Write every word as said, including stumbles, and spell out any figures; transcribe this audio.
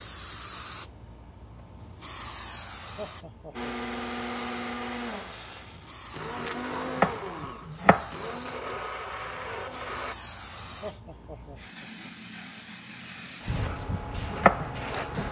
(no speech)